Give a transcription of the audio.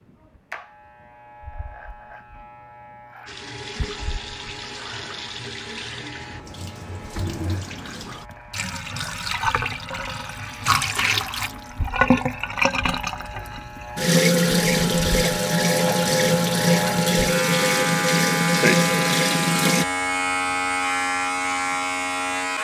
(no speech)